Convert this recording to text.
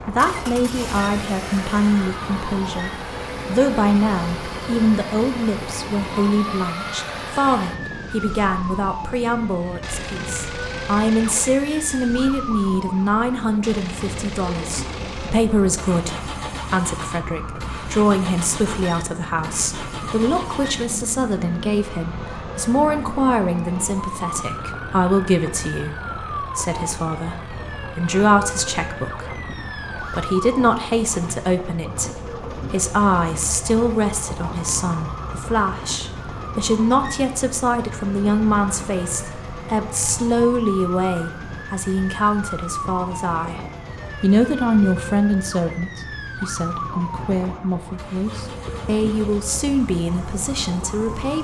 That Lady eyed her companion with composure, though by now even the old lips were wholly blanched. "Father," he began without preamble or excuse, "I am in serious and immediate need of $950. "The paper is good," answered Frederick, drawing him swiftly out of the house. The look which Mr. Sutherland gave him was more inquiring than sympathetic. "I will give it to you," said his father, and drew out his checkbook. But he did not hasten to open it. His eyes still rested on his son. The flash, which had not yet subsided from the young man's face, ebbed slowly away as he encountered his father's eye. "You know that I'm your friend and servant," he said in a queer, muffled voice. "You will soon be in a position to repay